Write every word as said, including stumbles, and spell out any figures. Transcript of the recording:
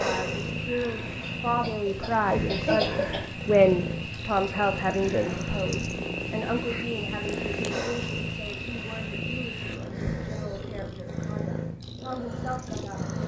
uh, hear fatherly cries and tugs when Tom's house having been proposed, and Uncle Dean having to intervene to say a few words of eulogy over his general character and conduct. Tom himself dug out